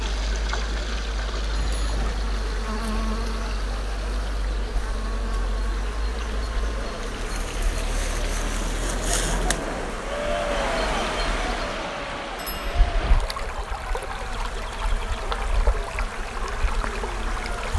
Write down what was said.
(no speech)